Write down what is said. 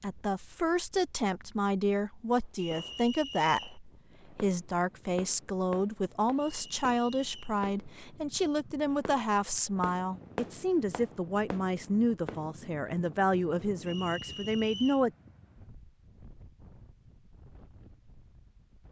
"At the first attempt, my dear. What do you think of that?" His dark face glowed with almost childish pride, and she looked at him with a half smile. It seemed as if the white mice knew the false hair and the value of his remarks, for they made no